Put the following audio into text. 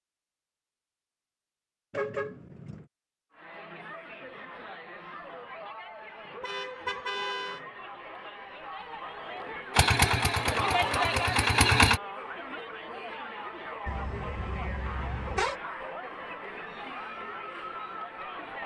(no speech)